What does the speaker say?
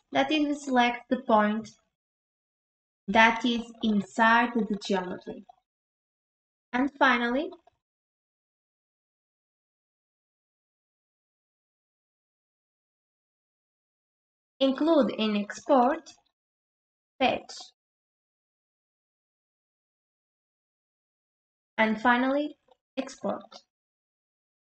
that is, we select the point that is inside the geometry. And finally, include in export page. And finally, export.